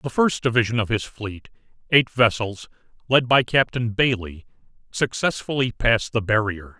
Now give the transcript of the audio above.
The first division of his fleet, 8 vessels, led by Captain Bailey, successfully passed the barrier.